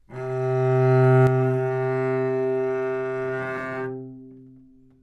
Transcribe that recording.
(no speech)